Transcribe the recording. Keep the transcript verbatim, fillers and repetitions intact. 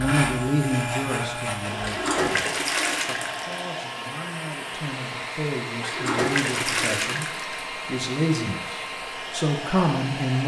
I don't believe in George Campbell. Nine out of ten of the failures in the legal profession is laziness, so common in